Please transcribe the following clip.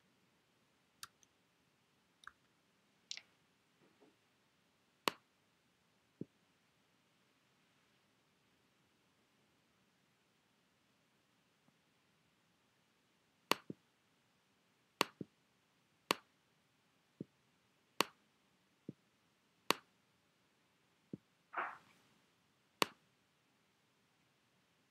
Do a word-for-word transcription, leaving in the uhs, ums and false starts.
(no speech)